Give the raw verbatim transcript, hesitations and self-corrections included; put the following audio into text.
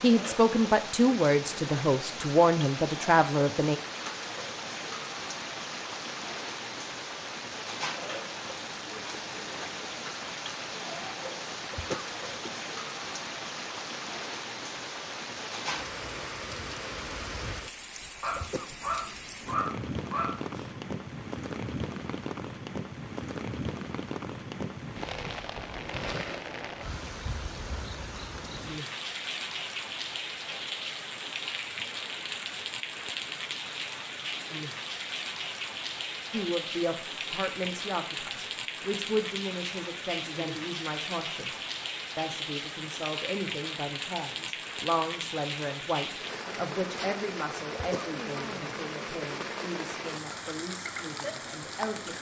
He had spoken but two words to the host to warn him that a traveler of the name two of the apartments he occupies, which would diminish his expenses and ease my conscience. Best be able to consult anything but his hands, long, slender, and white, of which every muscle, every vein became apparent through the skin at the least movement, and eloquent